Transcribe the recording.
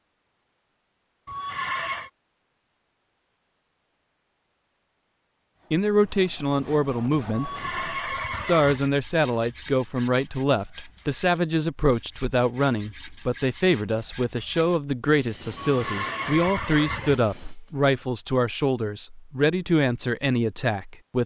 In their rotational and orbital movements, stars and their satellites go from right to left. The savages approached without running, but they favored us with a show of the greatest hostility. We all three stood up, rifles to our shoulders, ready to answer any attack. With